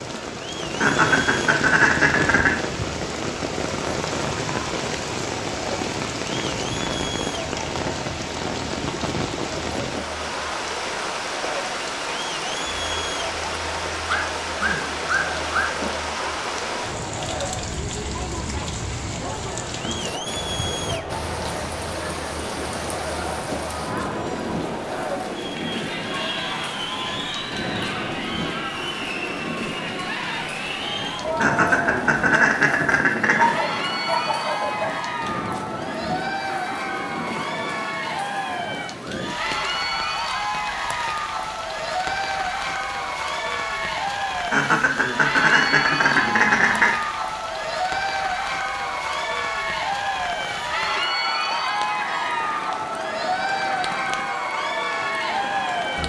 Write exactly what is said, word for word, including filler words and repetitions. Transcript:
(no speech)